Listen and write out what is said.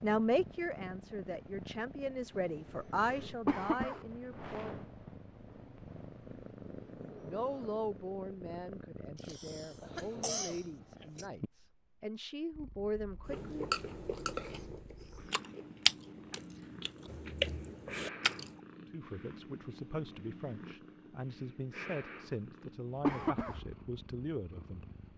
Now make your answer that your champion is ready, for I shall die in your quarrel. No low-born man could enter there, but only ladies and knights, and she who bore them quickly. Two frigates, which were supposed to be French, and it has been said since that a line of battleship was to leeward of them,